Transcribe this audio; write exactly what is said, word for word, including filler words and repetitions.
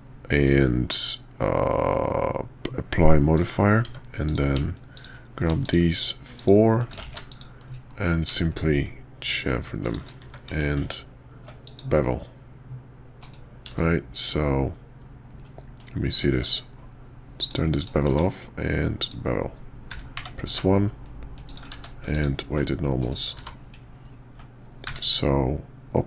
and uh, apply modifier, and then grab these four and simply chamfer them and bevel. Right, so let me see this. Let's turn this bevel off and bevel. Press one and weighted normals. So